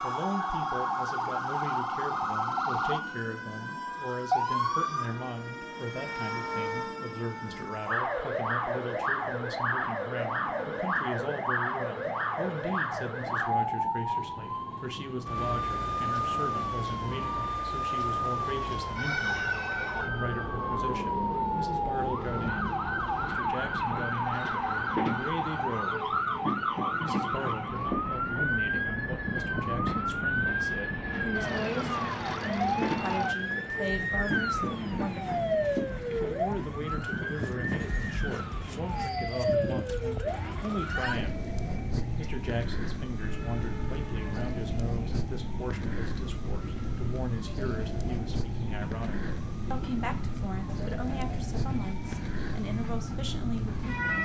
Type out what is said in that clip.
Alone people must have got nobody to care for them, or take care of them, or else have been hurt in their mind, or that kind of thing, observed Mr. Rattle, plucking up a little cheerfulness and looking around. "Our country is all very well." "Oh, indeed," said Mrs. Rogers graciously, for she was the lodger, and her servant was in waiting, so she was more gracious than intimate, and right of her position. Mrs. Bartle got in. Mr. Jackson got in after her, and away they drove. Mrs. Bartle could not help ruminating on what Mr. Jackson's friend had said. He was always with the prodigy who played barbarously and wonderfully. Before the waiter could deliver anything short, "You won't drink it off at once, won't you? Only try it." Mr. Jackson's fingers wandered lightly round his nose at this portion of his discourse, to warn his hearers that he was speaking ironically. Carol came back to Florence, but only after several months, an interval sufficiently repeatable